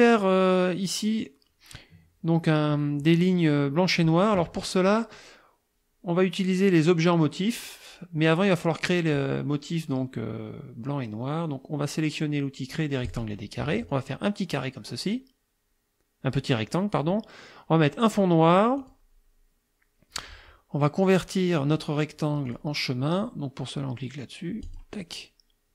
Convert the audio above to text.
faire ici donc des lignes blanches et noires. Alors pour cela, on va utiliser les objets en motif, mais avant il va falloir créer le motif donc blanc et noir. Donc on va sélectionner l'outil créer des rectangles et des carrés. On va faire un petit carré comme ceci, un petit rectangle pardon. On va mettre un fond noir. On va convertir notre rectangle en chemin. Donc pour cela on clique là-dessus, tac.